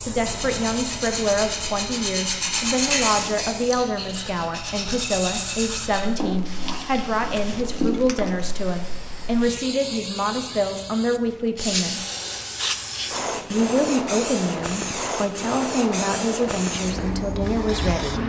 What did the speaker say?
A desperate young scribbler of 20 years had been the lodger of the elder Miss Gower, and Priscilla, aged 17, had brought in his frugal dinners to him, and receipted his modest bills on their weekly payment. We wouldn't open them, or tell a thing about his adventures until dinner was ready.